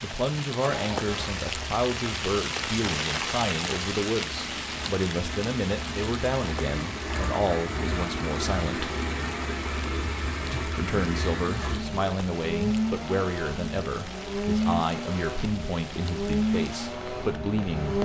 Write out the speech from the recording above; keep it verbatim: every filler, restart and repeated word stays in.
The plunge of our anchor sent us clouds of birds wheeling and crying over the woods, but in less than a minute they were down again, and all was once more silent. returned Silver, smiling away, but warier than ever, his eye a mere pin-point in his big face, but gleaming